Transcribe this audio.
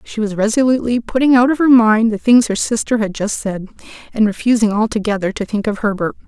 She was resolutely putting out of her mind the things her sister had just said, and refusing altogether to think of Herbert.